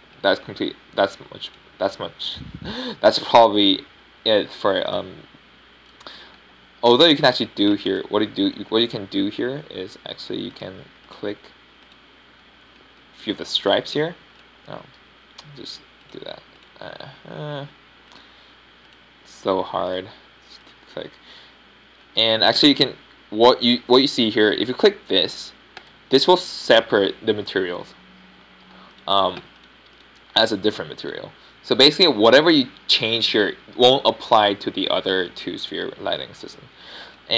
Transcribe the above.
That's complete. That's probably it for although you can actually do here, what you can do here is actually you can click a few of the stripes here. Just do that. So hard. Just click. And actually you can what you see here, if you click this will separate the materials as a different material. So basically whatever you change here won't apply to the other two sphere lighting system.